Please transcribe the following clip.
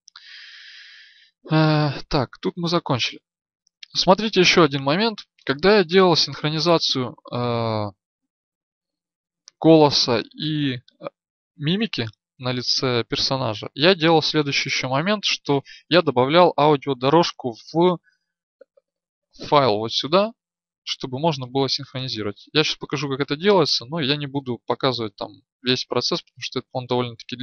Так, тут мы закончили. Смотрите еще один момент. Когда я делал синхронизацию голоса и мимики на лице персонажа, я делал следующий еще момент, что я добавлял аудиодорожку в файл вот сюда, чтобы можно было синхронизировать. Я сейчас покажу, как это делается, но я не буду показывать там весь процесс, потому что он довольно-таки длинный.